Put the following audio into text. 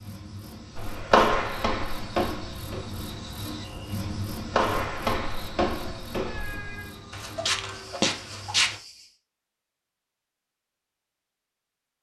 (no speech)